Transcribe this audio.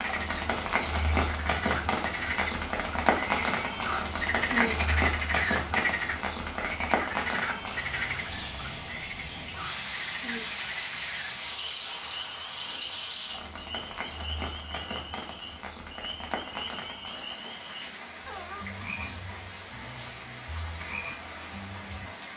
Mm. Mm.